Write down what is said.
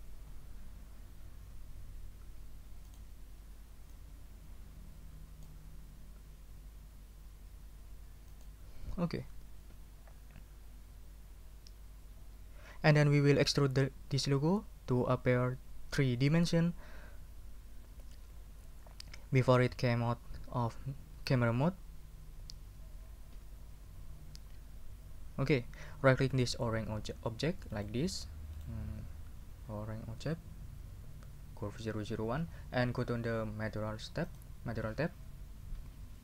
Okay. And then we will extrude this logo to appear 3 dimension before it came out of camera mode. Okay, right click this orange object like this, orange object, curve 001, and go to the material tab,